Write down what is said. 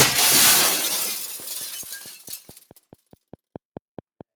(no speech)